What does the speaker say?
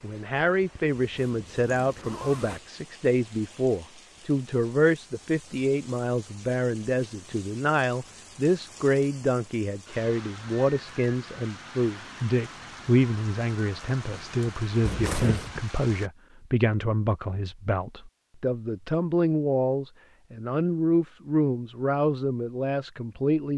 When Harry Feversham had set out from Obak 6 days before to traverse the 58 miles of barren desert to the Nile, this grey donkey had carried his water skins and food. Dick, who even in his angriest temper still preserved the appearance of composure, began to unbuckle his belt. Of the tumbling walls and unroofed rooms roused him at last completely